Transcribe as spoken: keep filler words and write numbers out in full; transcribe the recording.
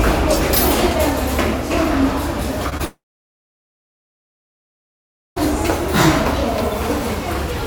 (no speech)